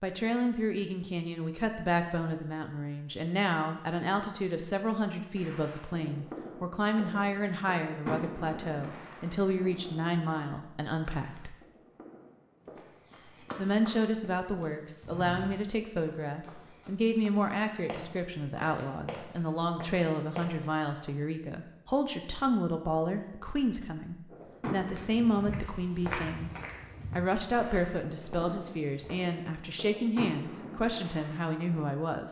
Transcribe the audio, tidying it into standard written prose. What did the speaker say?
By trailing through Egan Canyon, we cut the backbone of the mountain range, and now, at an altitude of several hundred feet above the plain, we're climbing higher and higher the rugged plateau until we reach 9 Mile and unpacked. The men showed us about the works, allowing me to take photographs, and gave me a more accurate description of the outlaws and the long trail of 100 miles to Eureka. "Hold your tongue, little baller, the Queen's coming." And at the same moment, the Queen Bee came. I rushed out barefoot and dispelled his fears and, after shaking hands, questioned him how he knew who I was.